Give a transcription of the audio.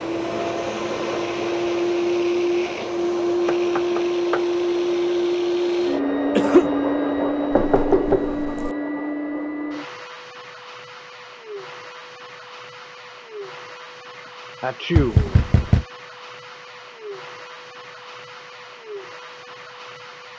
Achoo.